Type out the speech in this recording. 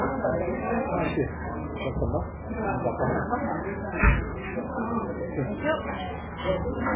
(no speech)